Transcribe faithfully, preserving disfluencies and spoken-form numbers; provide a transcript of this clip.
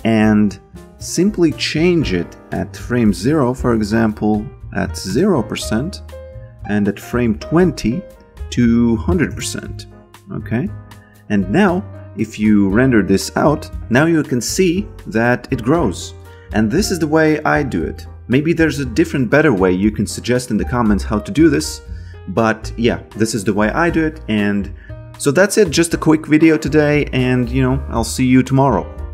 and simply change it at frame zero, for example, at zero percent, and at frame twenty to one hundred percent. Okay? And now, if you render this out, now you can see that it grows. And this is the way I do it. Maybe there's a different, better way you can suggest in the comments how to do this, but yeah, this is the way I do it. And so that's it, just a quick video today, and you know, I'll see you tomorrow.